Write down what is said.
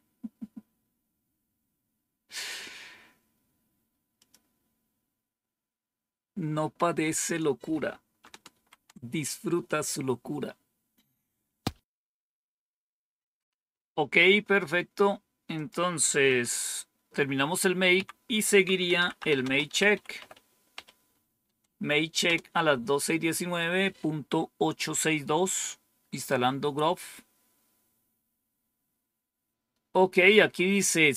No padece locura, disfruta su locura. Ok, perfecto. Entonces, terminamos el make y seguiría el make check. Make check a las 12:19.862, instalando Grove. Ok, aquí dice